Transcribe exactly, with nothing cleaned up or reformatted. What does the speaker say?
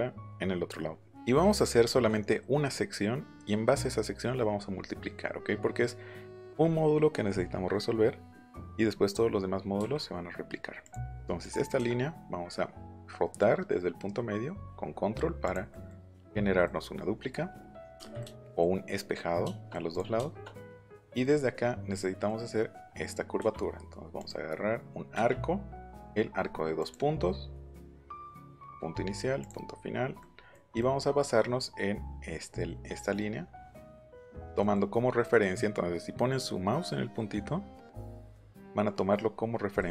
en el otro lado. Y vamos a hacer solamente una sección y en base a esa sección la vamos a multiplicar, ¿ok? Porque es un módulo que necesitamos resolver y después todos los demás módulos se van a replicar. Entonces esta línea vamos a rotar desde el punto medio con control para generarnos una dúplica o un espejado a los dos lados. Y desde acá necesitamos hacer esta curvatura. Entonces vamos a agarrar un arco, el arco de dos puntos, punto inicial, punto final. Y vamos a basarnos en este, esta línea, tomando como referencia. Entonces si ponen su mouse en el puntito, van a tomarlo como referencia.